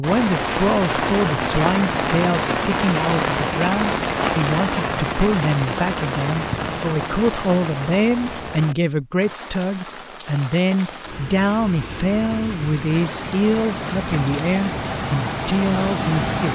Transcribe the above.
When the troll saw the swine's tail sticking out of the ground, he wanted to pull them back again, so he caught hold of them and gave a great tug, and then down he fell with his heels up in the air and the tails in his feet.